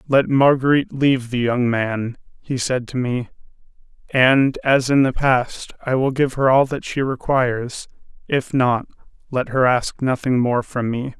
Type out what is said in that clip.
"Let Marguerite leave the young man," he said to me, "and, as in the past, I will give her all that she requires. If not, let her ask nothing more from me."